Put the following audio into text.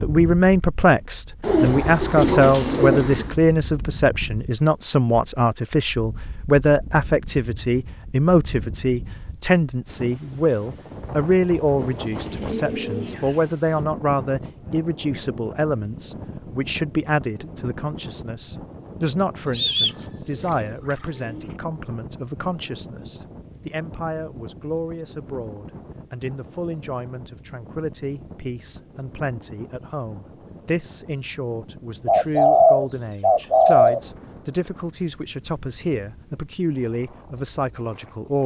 But we remain perplexed, and we ask ourselves whether this clearness of perception is not somewhat artificial, whether affectivity, emotivity, tendency, will are really all reduced to perceptions, or whether they are not rather irreducible elements which should be added to the consciousness. Does not, for instance, desire represent a complement of the consciousness? The empire was glorious abroad, and in the full enjoyment of tranquillity, peace, and plenty at home. This, in short, was the true golden age. Besides, the difficulties which are top us here are peculiarly of a psychological order.